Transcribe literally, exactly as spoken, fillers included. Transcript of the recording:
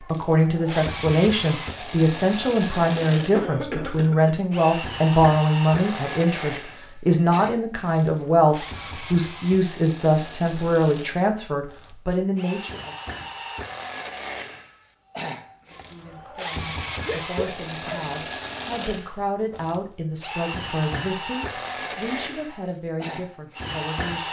According to this explanation, the essential and primary difference between renting wealth and borrowing money at interest is not in the kind of wealth whose use is thus temporarily transferred, but in the nature of it. If Orson and Tad had been crowded out in the struggle for existence, we should have had a very different civilization.